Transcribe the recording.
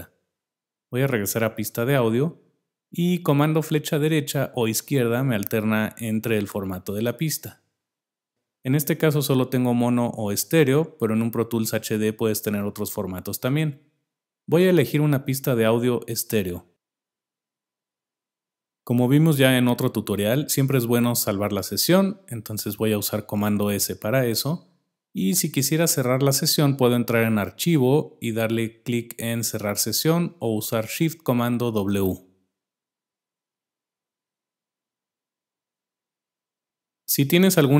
Voy a regresar a pista de audio y comando flecha derecha o izquierda me alterna entre el formato de la pista. En este caso solo tengo mono o estéreo, pero en un Pro Tools HD puedes tener otros formatos también. Voy a elegir una pista de audio estéreo. Como vimos ya en otro tutorial, siempre es bueno salvar la sesión, entonces voy a usar comando S para eso. Y si quisiera cerrar la sesión, puedo entrar en Archivo y darle clic en Cerrar sesión o usar Shift comando W. Si tienes algún